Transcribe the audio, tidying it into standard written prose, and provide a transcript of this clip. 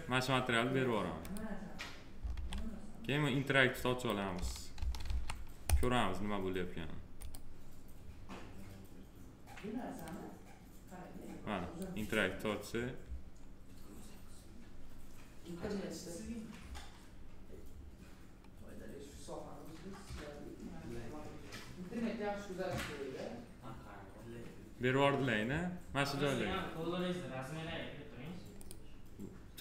mais material beraveramiz. Keyin interaktiv ochib olamiz. Ko'ramiz nima bo'layotganini. Mana interaktiv ochsa berib yubordilar-a? Mana shu joylarga.